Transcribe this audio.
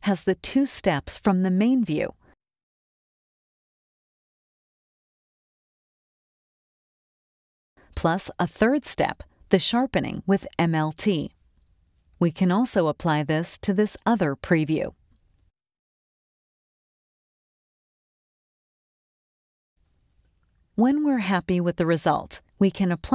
has the 2 steps from the main view. Plus a 3rd step, the sharpening with MLT. We can also apply this to this other preview. When we're happy with the result, we can apply